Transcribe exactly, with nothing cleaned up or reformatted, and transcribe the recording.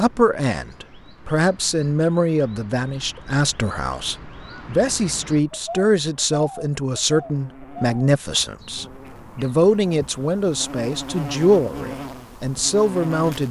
Upper End, perhaps in memory of the vanished Astor House, Vesey Street stirs itself into a certain magnificence, devoting its window space to jewelry and silver-mounted